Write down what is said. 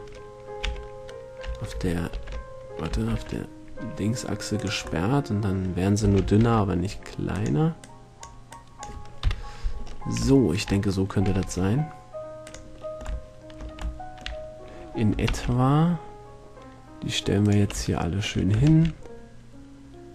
auf der Dingsachse gesperrt und dann werden sie nur dünner, aber nicht kleiner. So, ich denke, so könnte das sein. In etwa. Die stellen wir jetzt hier alle schön hin.